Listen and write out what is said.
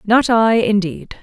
Not I, indeed.